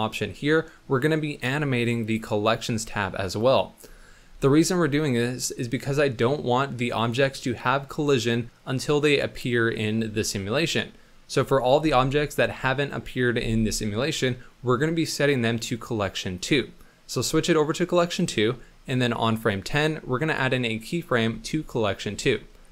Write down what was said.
option here, we're going to be animating the collections tab as well. The reason we're doing this is because I don't want the objects to have collision until they appear in the simulation. So for all the objects that haven't appeared in the simulation, we're going to be setting them to collection 2. So switch it over to collection 2, and then on frame 10, we're going to add in a keyframe to collection 2.